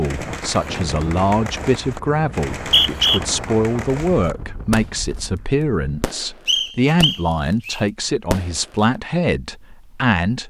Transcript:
such as a large bit of gravel, which could spoil the work, makes its appearance. The antlion takes it on his flat head and,